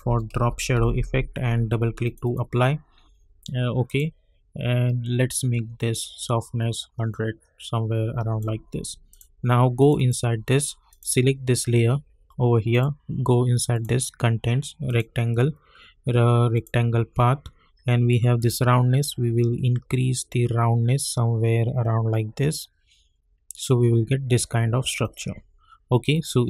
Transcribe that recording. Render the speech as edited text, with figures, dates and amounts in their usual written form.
for drop shadow effect and double click to apply. Okay, and let's make this softness 100, somewhere around like this. Now go inside this, select this layer over here, go inside this contents, rectangle path, and we have this roundness. We will increase the roundness somewhere around like this, so we will get this kind of structure. Okay, so